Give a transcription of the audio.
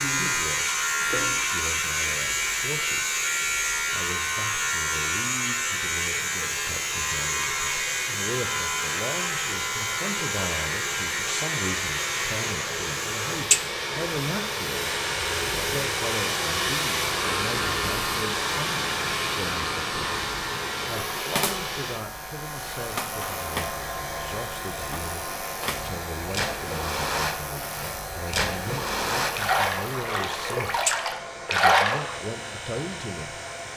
He was my forces. I was vacillating to the world against technicality. Maria pressed along. She was confronted by Alice, who for some reason was turning to her behavior. However, naturally, the first fellow indeed was made to calculate something during the period. I clung to that, putting myself to the ground, exhausted here, until the light began to flicker. When I went back to Maria was safe, I did not want the town to know.